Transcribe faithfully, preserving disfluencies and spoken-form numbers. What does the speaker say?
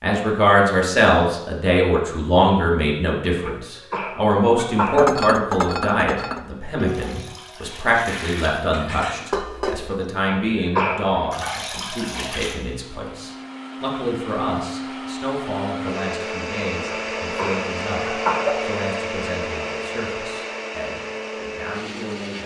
As regards ourselves, a day or two longer made no difference. Our most important article of diet, the pemmican, was practically left untouched, as for the time being, dog had completely taken its place. Luckily for us, snowfall in the last few days had filled us up so as to present a surface, and now we will make